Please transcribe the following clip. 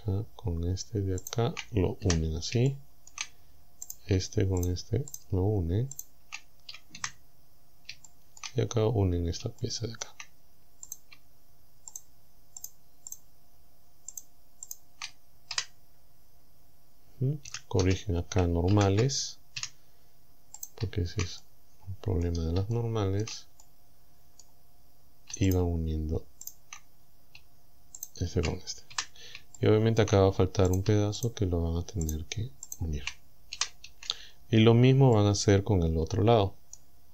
con este de acá lo unen así, este con este lo unen y acá unen esta pieza de acá. Corrigen acá normales, porque ese es un problema de las normales, y van uniendo este con este. Y obviamente acá va a faltar un pedazo que lo van a tener que unir. Y lo mismo van a hacer con el otro lado.